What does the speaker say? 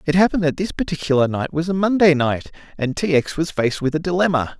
It happened that this particular night was a Monday night, and TX was faced with a dilemma.